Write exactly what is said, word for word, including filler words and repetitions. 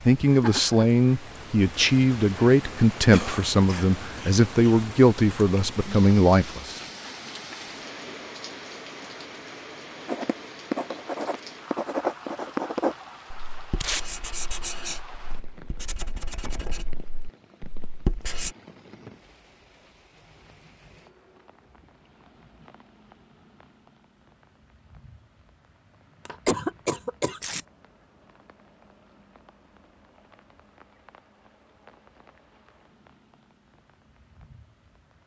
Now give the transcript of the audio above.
Thinking of the slain, he achieved a great contempt for some of them, as if they were guilty for thus becoming lifeless.